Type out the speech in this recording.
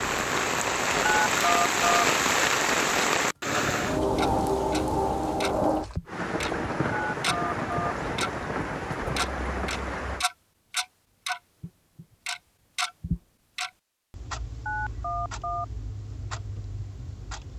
(no speech)